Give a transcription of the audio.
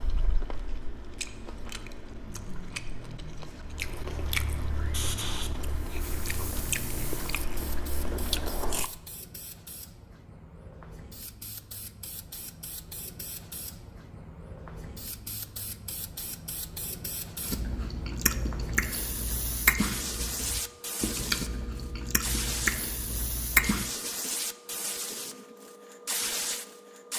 (no speech)